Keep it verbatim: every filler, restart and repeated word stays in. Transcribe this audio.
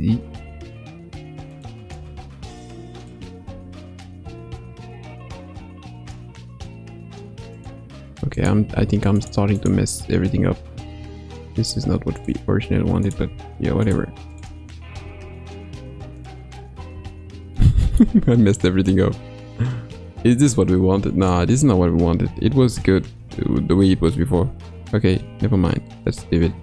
いOkay, I'm, I think I'm starting to mess everything up. This is not what we originally wanted, but yeah, whatever. I messed everything up. Is this what we wanted? Nah, this is not what we wanted. It was good the way it was before. Okay, never mind. Let's leave it.